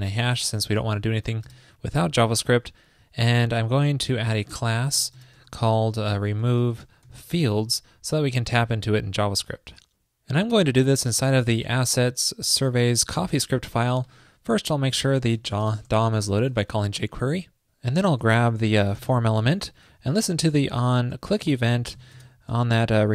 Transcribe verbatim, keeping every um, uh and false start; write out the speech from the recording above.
a hash since we don't want to do anything without JavaScript. And I'm going to add a class called uh, remove fields so that we can tap into it in JavaScript. And I'm going to do this inside of the assets surveys CoffeeScript file. First, I'll make sure the D O M is loaded by calling jQuery. And then I'll grab the uh, form element and listen to the onClick event on that uh,